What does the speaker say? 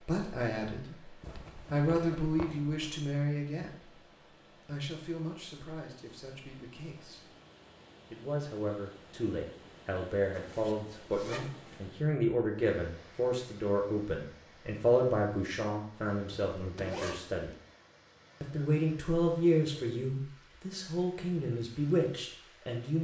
But, I added, I rather believe you wish to marry again. I shall feel much surprised if such be the case. It was, however, too late. Albert had followed his footman, and hearing the order given, forced the door open, and followed by Beauchamp, found himself in the banker's study. "I've been waiting 12 years for you. This whole kingdom is bewitched, and you